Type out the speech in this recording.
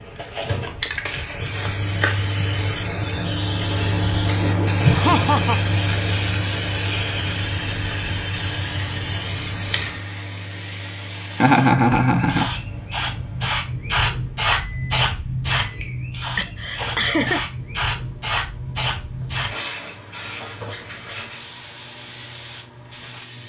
(no speech)